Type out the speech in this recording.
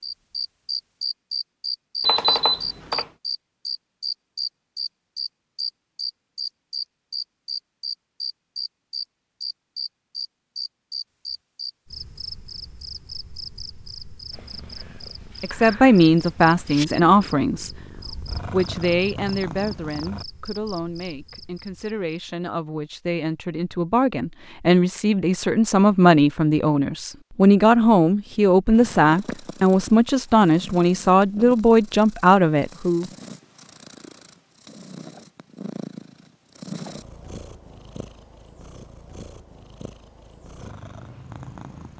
Except by means of fastings and offerings, which they and their brethren could alone make, in consideration of which they entered into a bargain, and received a certain sum of money from the owners. When he got home, he opened the sack, and was much astonished when he saw a little boy jump out of it, who